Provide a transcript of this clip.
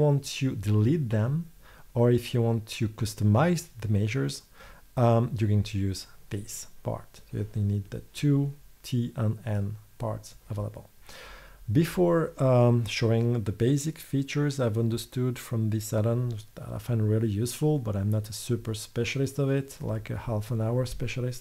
want to delete them, or if you want to customize the measures, you're going to use this part. You need the 2 T and N parts available. Before showing the basic features I've understood from this add-on that I find really useful, but I'm not a super specialist of it, like a half an hour specialist,